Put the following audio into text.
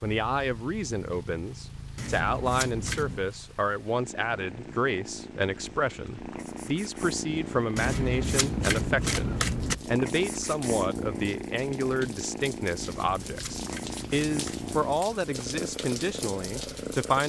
When the eye of reason opens, to outline and surface are at once added grace and expression. These proceed from imagination and affection, and debate somewhat of the angular distinctness of objects. Is, for all that exists conditionally, to find